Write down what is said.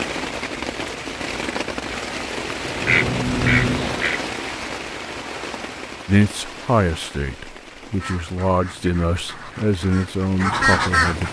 Its high estate, which is lodged in us as in its own proper habitation.